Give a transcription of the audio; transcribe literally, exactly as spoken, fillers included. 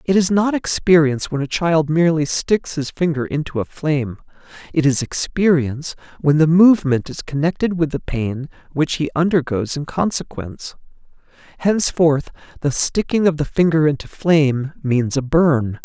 It is not experience when a child merely sticks his finger into a flame. It is experience when the movement is connected with the pain which he undergoes in consequence. Henceforth, the sticking of the finger into flame means a burn.